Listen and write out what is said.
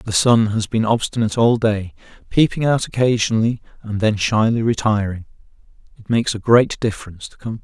The sun has been obstinate all day, peeping out occasionally and then shyly retiring. It makes a great difference to come